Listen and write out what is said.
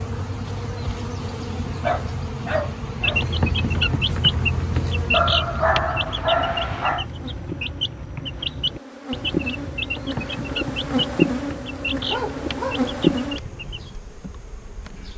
(no speech)